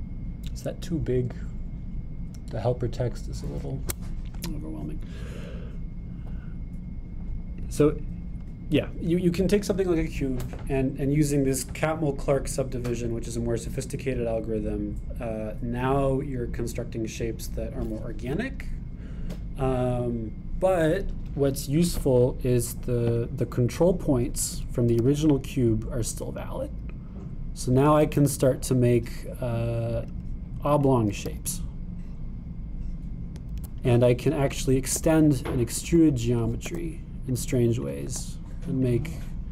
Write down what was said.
Is that too big? The helper text is a little overwhelming. So yeah, you can take something like a cube and using this Catmull-Clark subdivision, which is a more sophisticated algorithm, now you're constructing shapes that are more organic. But what's useful is the control points from the original cube are still valid. So now I can start to make oblong shapes. And I can actually extend and extrude geometry in strange ways and make